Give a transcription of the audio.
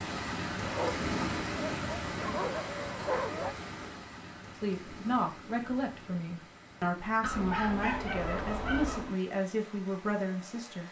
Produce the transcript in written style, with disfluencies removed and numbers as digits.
Please, knock, recollect for me. We are passing a whole night together as innocently as if we were brother and sister.